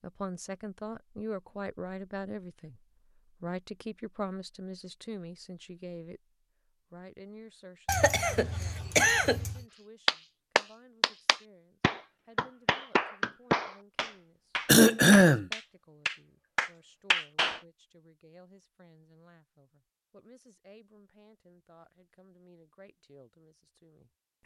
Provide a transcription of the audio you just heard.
Upon second thought, you are quite right about everything. Right to keep your promise to Mrs. Toomey, since you gave it. Right in your assertion. Intuition, combined with experience, had been developed to the point of uncanniness. Spectacle of you, for a story with which to regale his friends and laugh over. What Mrs. Abram Panton thought had come to mean a great deal to Mrs. Toomey.